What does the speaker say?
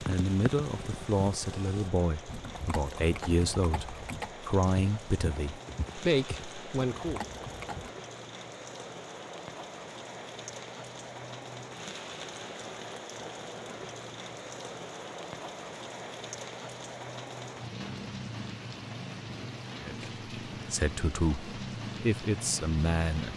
and in the middle of the floor sat a little boy, about 8 years old, crying bitterly. Big when cool. Said Tutu. If it's a man